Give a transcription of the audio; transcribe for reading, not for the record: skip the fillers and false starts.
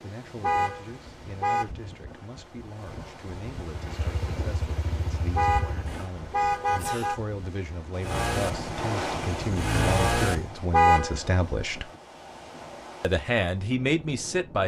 The natural advantages in another district must be large to enable it to start successfully its needs acquired economy. The territorial division of labor thus tends to continue for long periods when once established. By the hand, he made me sit by